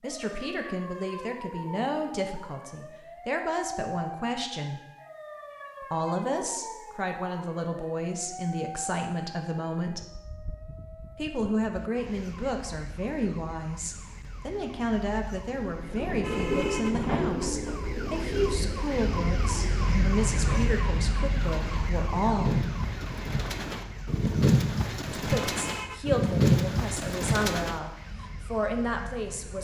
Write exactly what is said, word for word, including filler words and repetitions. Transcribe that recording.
Mister Peterkin believed there could be no difficulty. There was but one question. "All of us?" cried one of the little boys in the excitement of the moment. People who have a great many books are very wise. Then they counted up that there were very few books in the house, a few school books, and Missus Peterkin's cookbook were all. Books healed him in the pest of his hunger, for in that place was